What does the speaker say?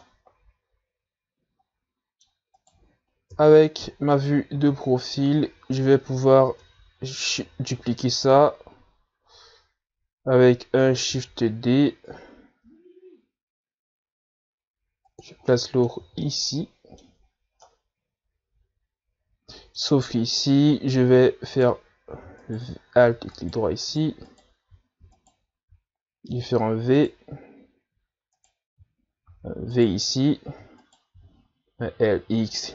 Avec ma vue de profil, je vais pouvoir dupliquer ça avec un Shift D. Je place l'autre ici. Sauf qu'ici, je vais faire Alt et clic droit ici. Je vais faire un V ici, un LX